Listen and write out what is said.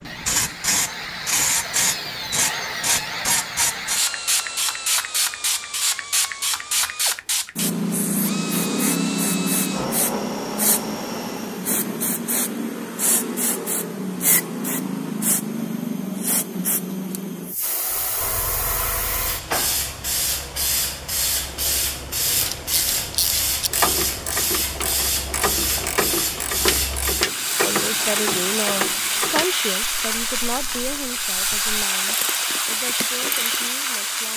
Conscious that he could not bear himself as a man, with the strange and confused